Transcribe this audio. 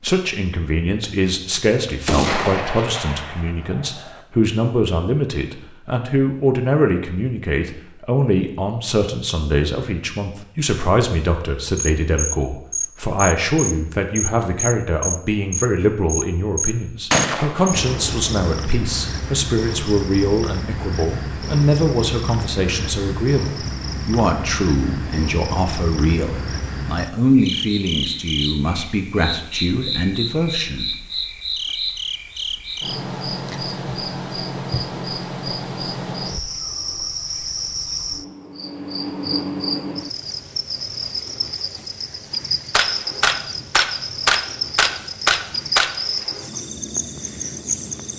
Such inconvenience is scarcely felt by Protestant communicants, whose numbers are limited, and who ordinarily communicate only on certain Sundays of each month. "You surprise me, Doctor," said Lady Delacour, "for I assure you that you have the character of being very liberal in your opinions." Her conscience was now at peace, her spirits were real and equable, and never was her conversation so agreeable. "You are true, and your offer real. My only feelings to you must be gratitude and devotion."